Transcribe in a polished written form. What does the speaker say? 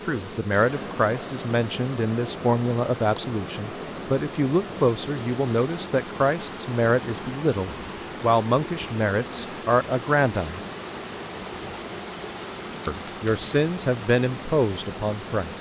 True, the merit of Christ is mentioned in this formula of absolution, but if you look closer you will notice that Christ's merit is belittled, while monkish merits are aggrandized. Your sins have been imposed upon Christ.